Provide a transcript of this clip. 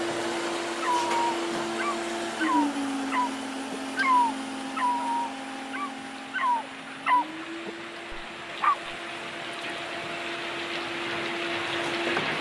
(no speech)